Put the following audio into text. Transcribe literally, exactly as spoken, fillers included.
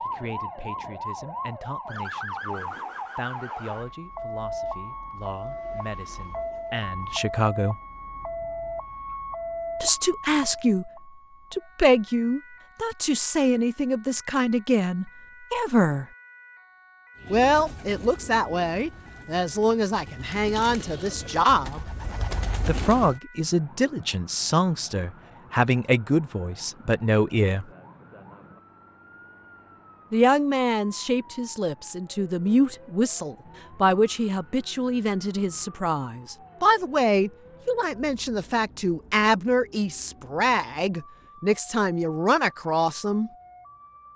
He created patriotism and taught the nations war, founded theology, philosophy, law, medicine, and Chicago. Just to ask you, to beg you, not to say anything of this kind again, ever. Well, it looks that way, as long as I can hang on to this job. The frog is a diligent songster, having a good voice but no ear. The young man shaped his lips into the mute whistle by which he habitually vented his surprise. By the way, you might mention the fact to Abner E. Spragg next time you run across him.